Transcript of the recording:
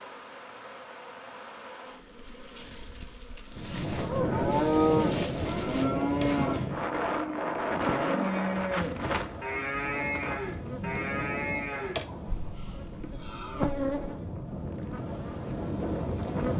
(no speech)